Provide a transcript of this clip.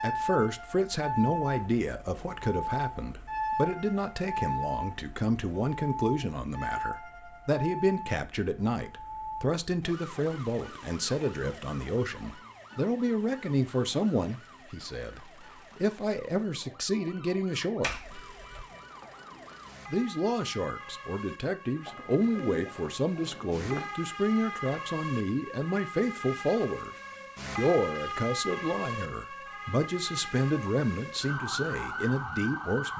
At first Fritz had no idea of what could have happened, but it did not take him long to come to one conclusion on the matter: that he had been captured at night, thrust into the frail boat, and set adrift on the ocean. "There'll be a reckoning for someone," he said, "if I ever succeed in getting ashore. These law sharks, or detectives, only wait for some disclosure to spring their traps on me and my faithful followers. You're a cussed liar," Budge's suspended remnant seemed to say in a deep, hoarse